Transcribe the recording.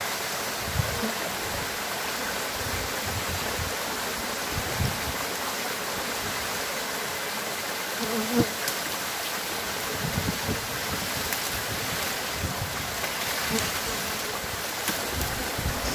(no speech)